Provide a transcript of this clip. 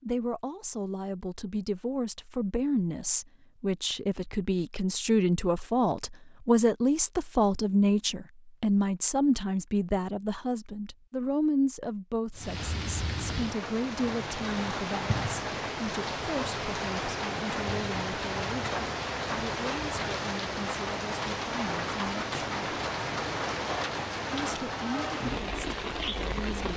They were also liable to be divorced for barrenness, which, if it could be construed into a fault, was at least the fault of nature, and might sometimes be that of the husband. The Romans of both sexes spent a great deal of time at the baths, which at first perhaps were interwoven with their religion, but at last were only considered as refinements in luxury. As for any that passed after the reason